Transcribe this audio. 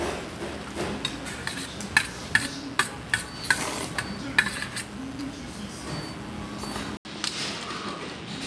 (no speech)